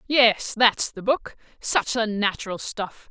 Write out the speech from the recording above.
Yes, that's the book. Such a natural stuff.